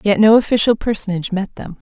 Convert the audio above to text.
yet no official personage met them.